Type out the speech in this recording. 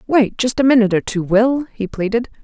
"Wait just a minute or two, Will," he pleaded.